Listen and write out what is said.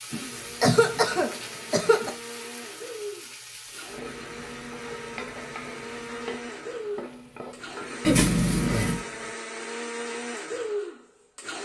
(no speech)